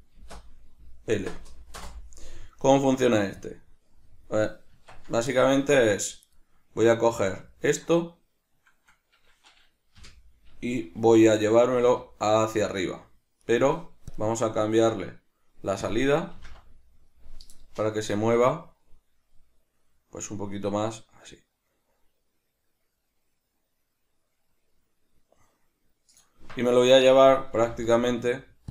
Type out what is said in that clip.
L. ¿Cómo funciona este? Básicamente es, voy a coger esto y voy a llevármelo hacia arriba, pero vamos a cambiarle la salida para que se mueva pues un poquito más así. Y me lo voy a llevar prácticamente